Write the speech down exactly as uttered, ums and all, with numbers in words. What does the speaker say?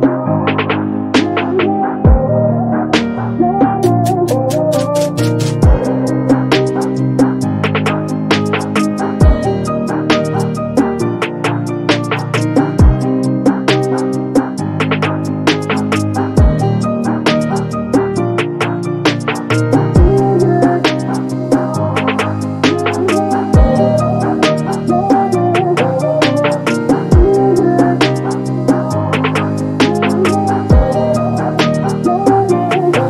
(no speech)